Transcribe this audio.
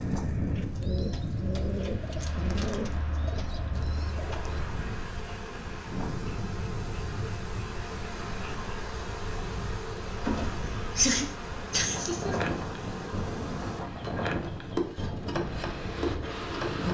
(no speech)